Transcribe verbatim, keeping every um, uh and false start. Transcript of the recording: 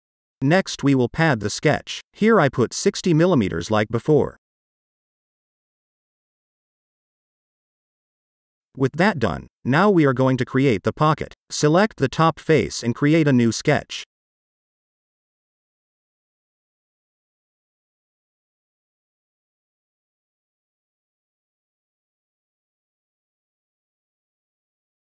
Next we will pad the sketch. Here I put sixty millimeters like before. With that done, now we are going to create the pocket. Select the top face and create a new sketch.